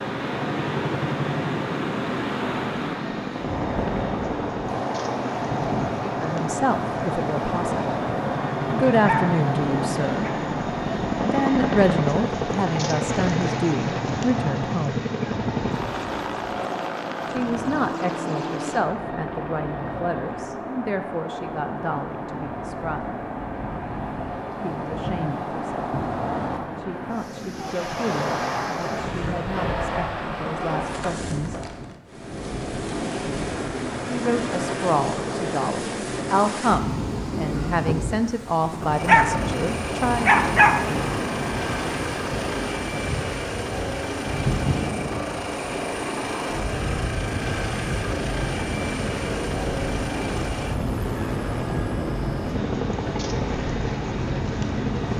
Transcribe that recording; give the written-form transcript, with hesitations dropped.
Himself, if it were possible. "Good afternoon to you, sir." Then Reginald, having thus done his duty, returned home. She was not excellent herself at the writing of letters, and therefore she got Dolly to be the scribe. He was ashamed of herself. She thought she could get through it, but she had not expected those last questions. He wrote a scrawl to Dolly, "I'll come," and having sent it off by the messenger, tried